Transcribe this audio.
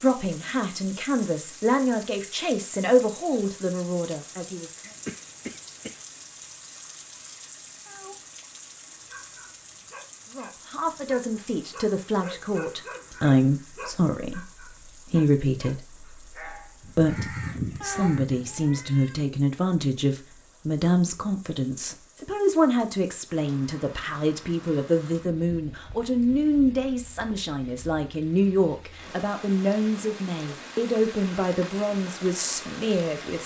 Dropping hat and canvas, Lanyard gave chase and overhauled the marauder as he was... dropped half a dozen feet to the flagged court. "I'm sorry," he repeated. "But somebody seems to have taken advantage of Madame's confidence." Suppose one had to explain to the pallid people of the Thither Moon what a noonday sunshine is like in New York about the Nones of May. It opened by the bronze was smeared with